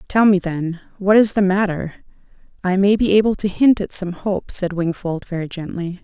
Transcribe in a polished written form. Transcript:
"Tell me then, what is the matter? I may be able to hint at some hope," said Wingfold very gently.